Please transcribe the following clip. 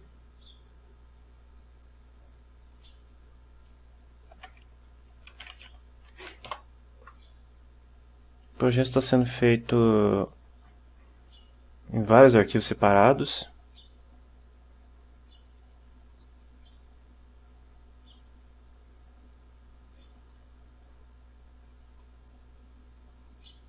O projeto está sendo feito em vários arquivos separados.